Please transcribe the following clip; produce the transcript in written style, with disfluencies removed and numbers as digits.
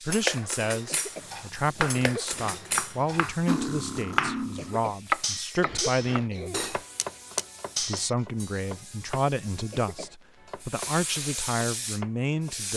Tradition says a trapper named Scott, while returning to the States, was robbed and stripped by the Indians. His sunken grave and trod it into dust, but the arch of the tire remained to